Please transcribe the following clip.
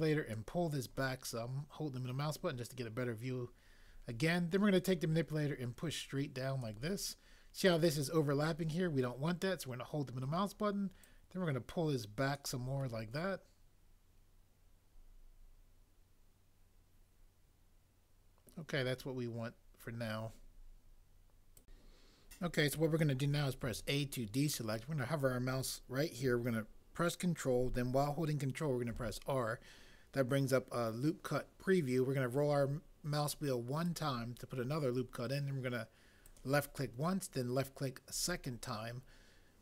manipulator and pull this back. So I'm holding the mouse button just to get a better view again. Then we're going to take the manipulator and push straight down like this. See how this is overlapping here? We don't want that, so we're going to hold the mouse button. Then we're going to pull this back some more like that. Okay, that's what we want for now. Okay, so what we're going to do now is press A to deselect. We're going to hover our mouse right here. We're going to press Control. Then while holding Control, we're going to press R. That brings up a loop cut preview. We're going to roll our mouse wheel one time to put another loop cut in. Then we're going to left click once, then left click a second time.